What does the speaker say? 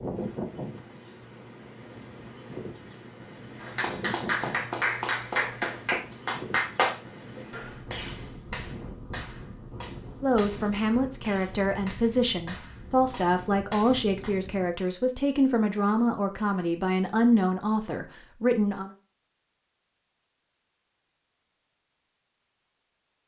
Flows from Hamlet's character and position. Falstaff, like all Shakespeare's characters, was taken from a drama or comedy by an unknown author, written on